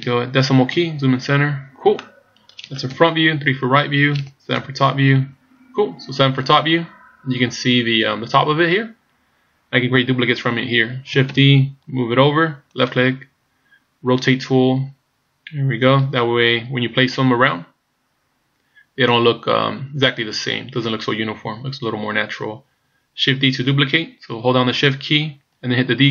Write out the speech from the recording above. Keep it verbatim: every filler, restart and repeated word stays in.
Go at decimal key, zoom in center. Cool. That's our front view. Three for right view. Seven for top view. Cool. So seven for top view. You can see the um, the top of it here. I can create duplicates from it here. Shift D, move it over. Left click, rotate tool. There we go. That way, when you place them around, they don't look um, exactly the same. It doesn't look so uniform. It looks a little more natural. Shift D to duplicate. So hold down the Shift key and then hit the D